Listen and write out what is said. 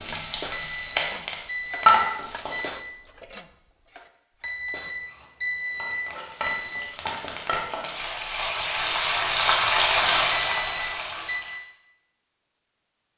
(no speech)